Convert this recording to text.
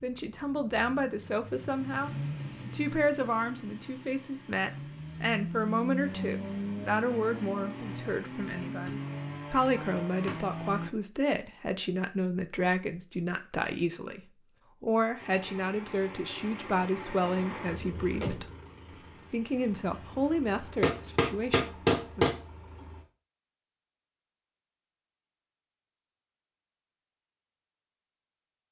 Then she tumbled down by the sofa somehow. The 2 pairs of arms and the 2 faces met, and for a moment or 2, not a word more was heard from anybody. Polychrome might have thought Quox was dead, had she not known that dragons do not die easily, or had she not observed his huge body swelling as he breathed. Thinking himself wholly master of the situation,